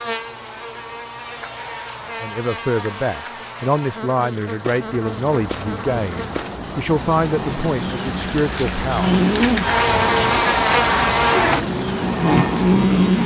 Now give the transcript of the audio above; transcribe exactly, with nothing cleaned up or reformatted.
and ever further back, and on this line there is a great deal of knowledge to be gained. We shall find that the point is its spiritual power.